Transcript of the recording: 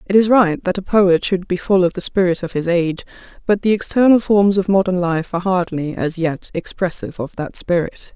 It is right that a poet should be full of the spirit of his age, but the external forms of modern life are hardly, as yet, expressive of that spirit.